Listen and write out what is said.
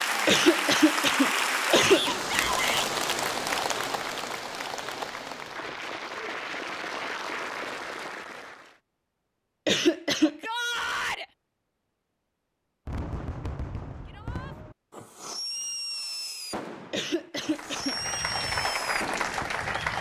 (no speech)